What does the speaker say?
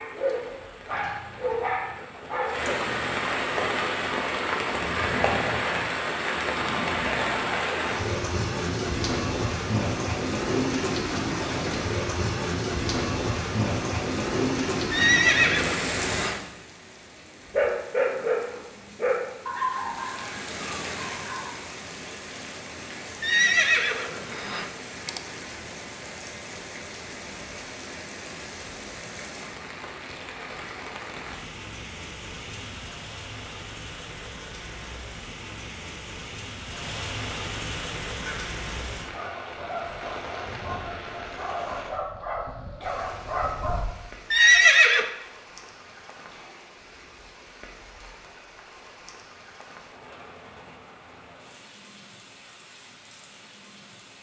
(no speech)